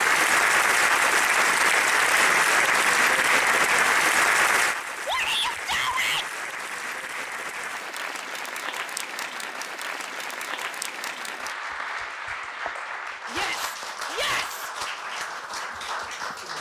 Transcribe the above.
(no speech)